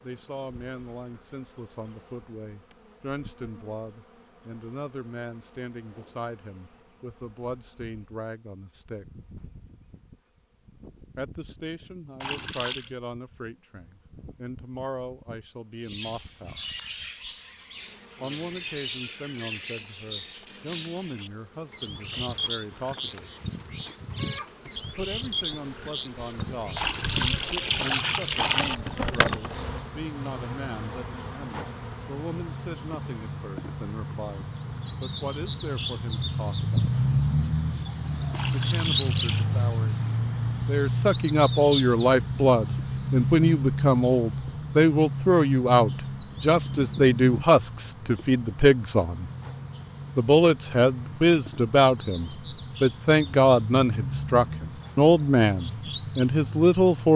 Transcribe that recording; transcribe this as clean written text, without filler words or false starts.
they saw a man lying senseless on the footway, drenched in blood, and another man standing beside him with a blood-stained rag on a stick. At the station, I will try to get on a freight train, and tomorrow I shall be in Moscow. On one occasion, Semyon said to her, "Young woman, your husband is not very talkative. Put everything unpleasant on God, and suffer these brothers, being not a man, but an animal." The woman said nothing at first, then replied, "But what is there for him to talk about? The cannibals are devouring you. They are sucking up all your lifeblood, and when you become old, they will throw you out, just as they do husks to feed the pigs on." The bullets had whizzed about him, but thank God none had struck him. An old man, and his little